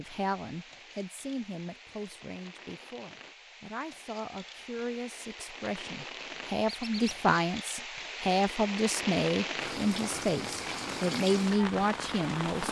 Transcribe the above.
Helen had seen him at close range before, but I saw a curious expression, half of defiance, half of dismay in his face that made me watch him most